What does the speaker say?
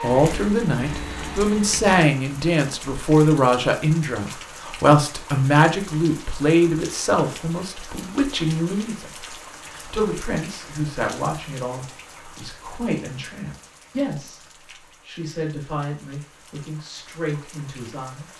All through the night, the women sang and danced before the Raja Indra, whilst a magic lute played of itself the most bewitching music, till the prince, who sat watching it all, was quite entranced. "Yes," she said defiantly, looking straight into his eyes.